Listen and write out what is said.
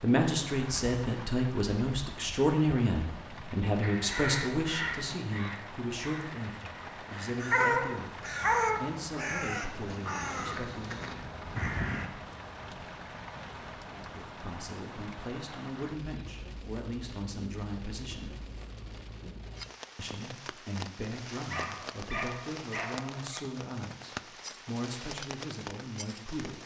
The magistrate said that Tyke was a most extraordinary animal, and having expressed a wish to see him, he was shortly after exhibited at the office, and some other peculiarities respecting the dog. If possible, be placed on a wooden bench, or at least on some dry position, and bear dry or productive of long sore eyes, more especially visible in white poodles.